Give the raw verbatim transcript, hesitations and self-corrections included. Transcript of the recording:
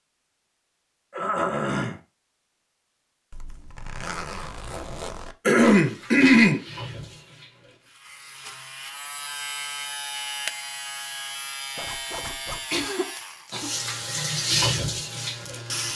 (no speech)